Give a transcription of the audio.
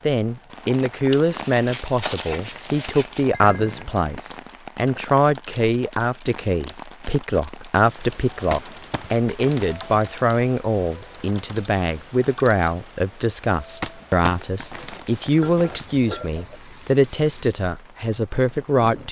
Then, in the coolest manner possible, he took the other's place, and tried key after key, picklock after picklock, and ended by throwing all into the bag with a growl of disgust. Artist, if you will excuse me, the testator has a perfect right